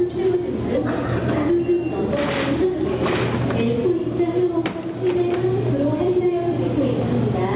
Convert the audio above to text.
(no speech)